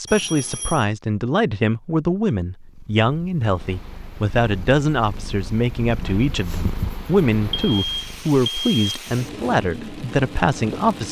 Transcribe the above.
Especially surprised and delighted him were the women, young and healthy, without a dozen officers making up to each of them. Women, too, who were pleased and flattered that a passing officer